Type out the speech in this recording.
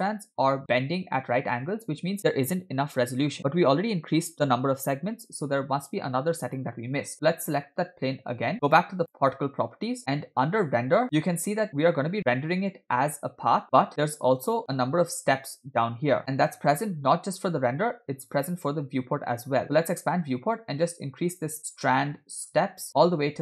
strands are bending at right angles, which means there isn't enough resolution. But we already increased the number of segments, so there must be another setting that we missed. Let's select that plane again, go back to the particle properties, and under render, you can see that we are going to be rendering it as a path, but there's also a number of steps down here, and that's present not just for the render, it's present for the viewport as well. So let's expand viewport and just increase this strand steps all the way to